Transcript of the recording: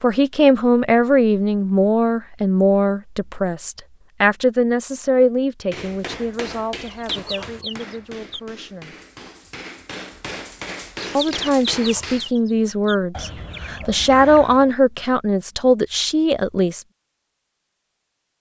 for he came home every evening more and more depressed. After the necessary leave-taking which he had resolved to have with every individual parishioner. All the time she was speaking these words, the shadow on her countenance told that she, at least,